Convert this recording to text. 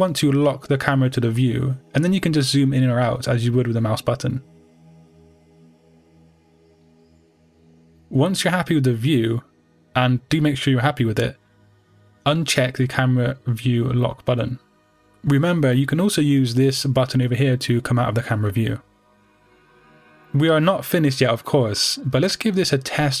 once you lock the camera to the view, and then you can just zoom in or out as you would with a mouse button. Once you're happy with the view, and do make sure you're happy with it, uncheck the camera view lock button. Remember, you can also use this button over here to come out of the camera view. We are not finished yet, of course, but let's give this a test